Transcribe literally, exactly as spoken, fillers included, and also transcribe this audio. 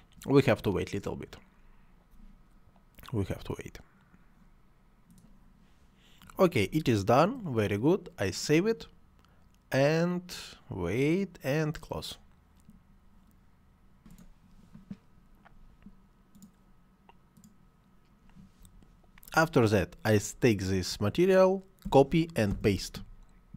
We have to wait a little bit. We have to wait. Okay, it is done. Very good. I save it and wait and close. After that, I take this material, copy and paste.